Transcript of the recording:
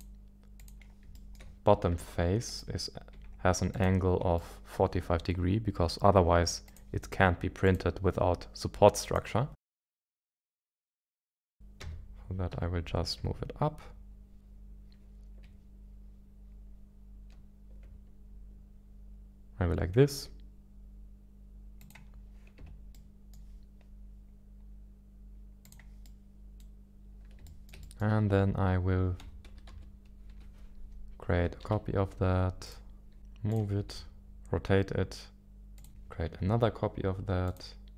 bottom face has an angle of 45 degrees, because otherwise it can't be printed without support structure. For that I will just move it up. Maybe like this. And then I will create a copy of that, move it, rotate it, create another copy of that,